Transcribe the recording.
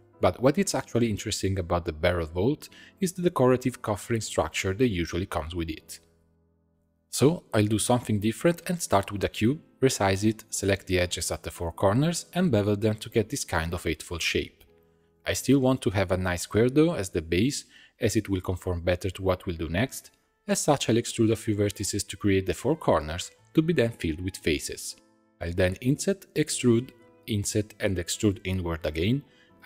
But what is actually interesting about the barrel vault is the decorative coffering structure that usually comes with it. So I'll do something different and start with a cube, resize it, select the edges at the 4 corners and bevel them to get this kind of 8-fold shape. I still want to have a nice square though as the base, as it will conform better to what we'll do next. As such, I'll extrude a few vertices to create the 4 corners, to be then filled with faces. I'll then inset, extrude and extrude inward again,